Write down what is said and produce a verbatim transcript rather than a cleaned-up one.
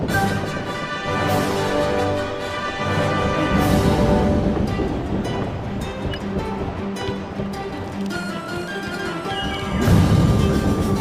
(no speech)